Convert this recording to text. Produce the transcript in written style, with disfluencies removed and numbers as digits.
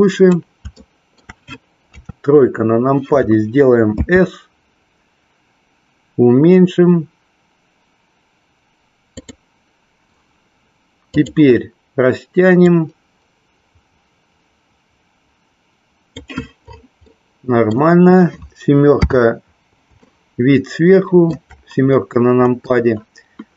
выше. Тройка на нампаде сделаем S. Уменьшим. Теперь растянем. Нормально. Семерка вид сверху. Семерка на нампаде.